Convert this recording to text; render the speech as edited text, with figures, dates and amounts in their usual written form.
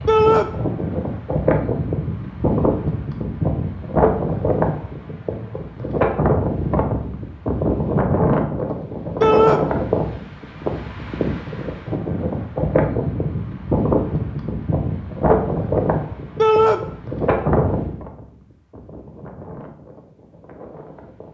Philip! Philip! Philip!